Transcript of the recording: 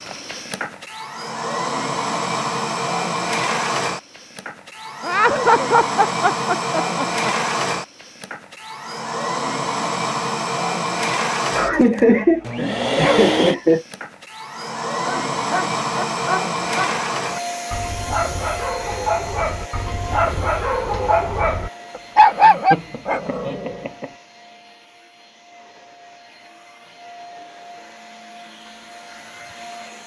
(no speech)